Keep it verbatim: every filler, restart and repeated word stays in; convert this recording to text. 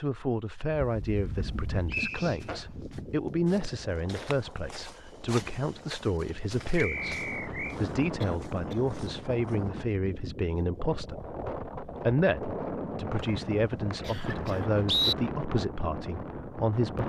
To afford a fair idea of this pretender's claims, it will be necessary in the first place to recount the story of his appearance, as detailed by the authors favouring the theory of his being an impostor, and then to produce the evidence offered by those of the opposite party on his behalf.